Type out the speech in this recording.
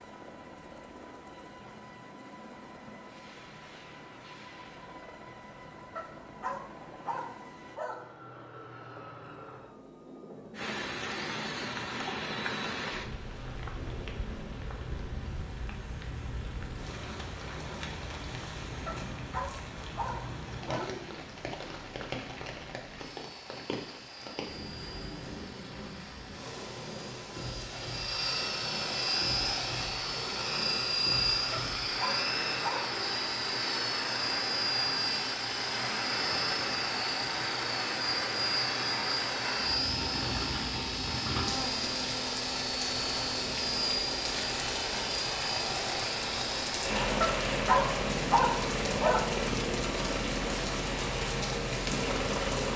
(no speech)